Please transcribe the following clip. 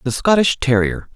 The Scottish Terrier.